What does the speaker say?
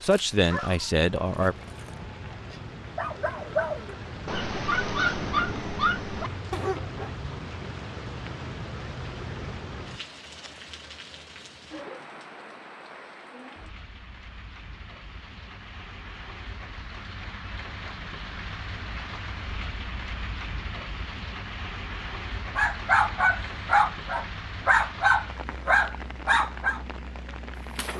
Such then, I said, are